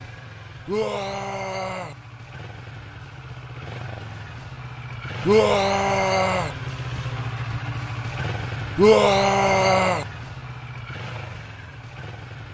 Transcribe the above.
(no speech)